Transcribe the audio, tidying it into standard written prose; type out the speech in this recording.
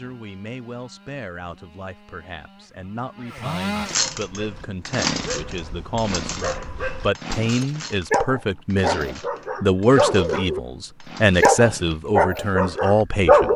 we may well spare out of life perhaps, and not repine, but live content, which is the calmest life. But pain is perfect misery, the worst of evils, and excessive overturns all patience.